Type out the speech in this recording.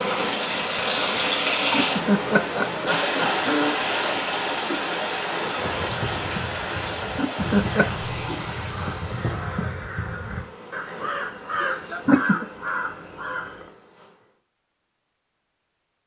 (no speech)